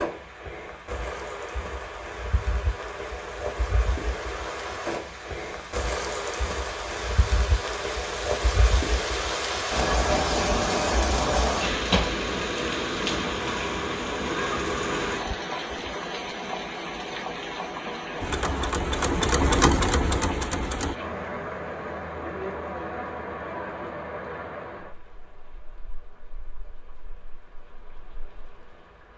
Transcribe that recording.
(no speech)